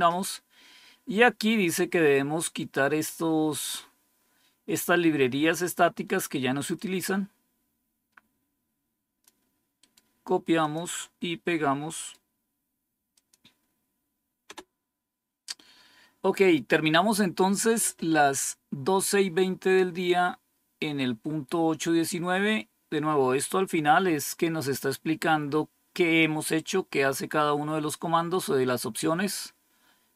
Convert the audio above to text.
Y aquí dice que debemos quitar estas librerías estáticas que ya no se utilizan. Copiamos y pegamos. Ok, terminamos entonces las 12:20 del día en el punto 8.19. De nuevo, esto al final es que nos está explicando qué hemos hecho, qué hace cada uno de los comandos o de las opciones.